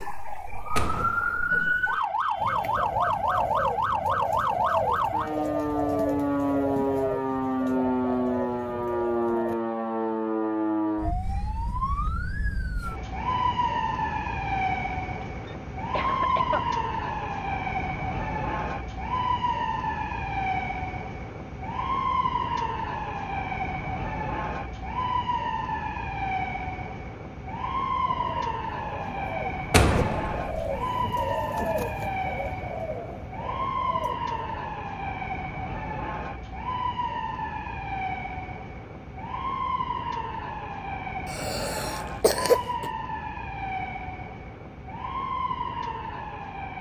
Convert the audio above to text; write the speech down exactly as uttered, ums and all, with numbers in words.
(no speech)